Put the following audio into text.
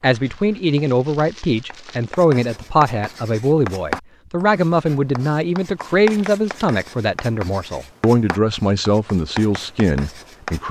as between eating an overripe peach and throwing it at the pot hat of a bully boy, the ragamuffin would deny even the cravings of his stomach for that tender morsel. I'm going to dress myself in the seal's skin and